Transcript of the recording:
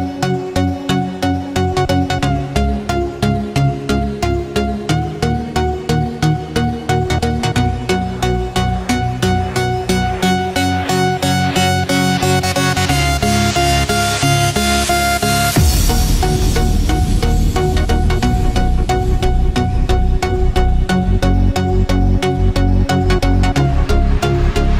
(no speech)